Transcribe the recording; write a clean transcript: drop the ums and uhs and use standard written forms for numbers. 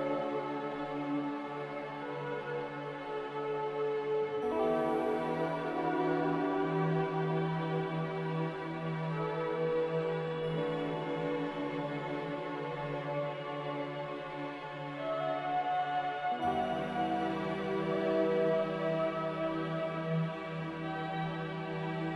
(no speech)